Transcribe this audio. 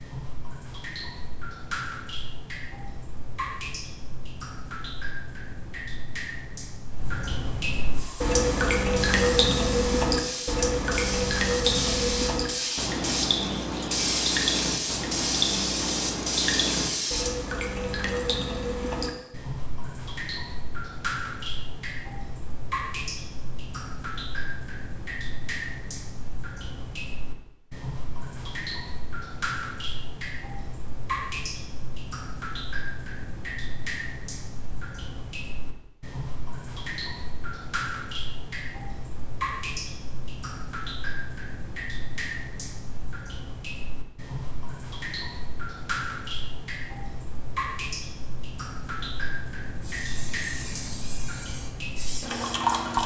(no speech)